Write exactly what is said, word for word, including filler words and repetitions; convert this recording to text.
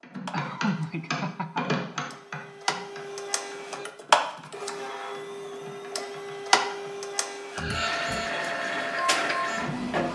Oh my god.